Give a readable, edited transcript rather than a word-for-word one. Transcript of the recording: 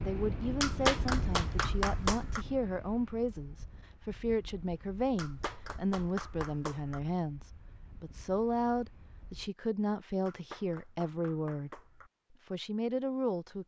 They would even say sometimes that she ought not to hear her own praises, for fear it should make her vain, and then whisper them behind their hands, but so loud that she could not fail to hear every word. For she made it a rule to